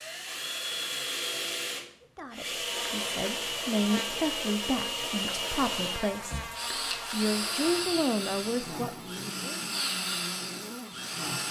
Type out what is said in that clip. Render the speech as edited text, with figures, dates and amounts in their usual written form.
Got it, he said, laying it carefully back in its proper place. Your jewels alone are worth what you